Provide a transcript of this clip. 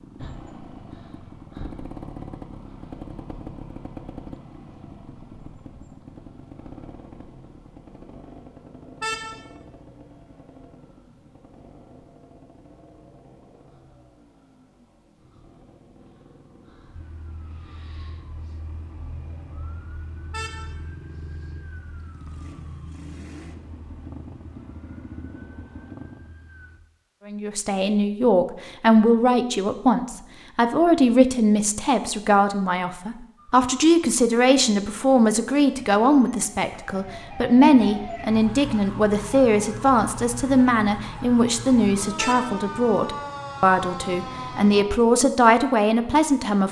During your stay in New York, and will write you at once. I've already written Miss Tebbs regarding my offer. After due consideration, the performers agreed to go on with the spectacle, but many and indignant were the theories advanced as to the manner in which the news had travelled abroad. A word or two, and the applause had died away in a pleasant hum of